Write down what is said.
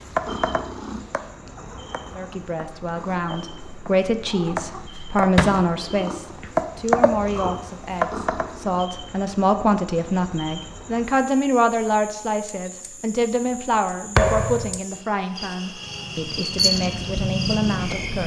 Turkey breast well ground, grated cheese, Parmesan or Swiss, 2 or more yolks of eggs, salt and a small quantity of nutmeg. Then cut them in rather large slices and dip them in flour before putting in the frying pan. It is to be mixed with an equal amount of curd.